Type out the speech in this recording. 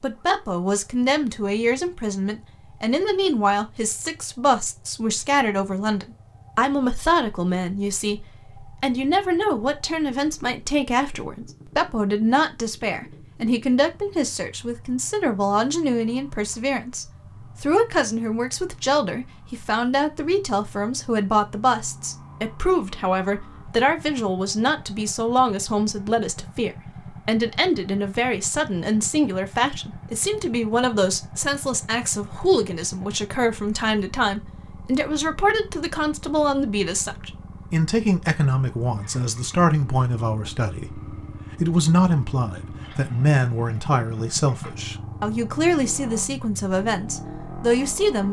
But Beppo was condemned to a year's imprisonment, and in the meanwhile his 6 busts were scattered over London. I'm a methodical man, you see, and you never know what turn events might take afterwards. Beppo did not despair, and he conducted his search with considerable ingenuity and perseverance. Through a cousin who works with Gelder, he found out the retail firms who had bought the busts. It proved, however, that our vigil was not to be so long as Holmes had led us to fear, and it ended in a very sudden and singular fashion. It seemed to be one of those senseless acts of hooliganism which occur from time to time, and it was reported to the constable on the beat as such. In taking economic wants as the starting point of our study, it was not implied that men were entirely selfish. You clearly see the sequence of events, though you see them